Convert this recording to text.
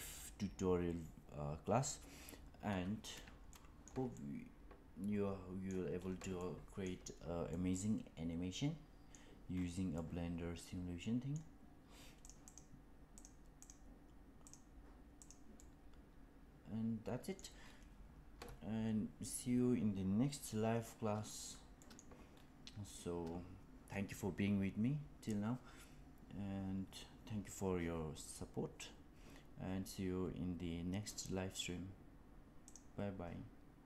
tutorial class, and hope you're able to create amazing animation using a Blender simulation thing. And that's it, and see you in the next live class. So thank you for being with me till now, and thank you for your support, and see you in the next live stream. Bye bye.